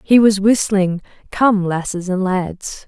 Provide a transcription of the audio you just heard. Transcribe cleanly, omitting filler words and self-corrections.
He was whistling, "Come, lasses and lads."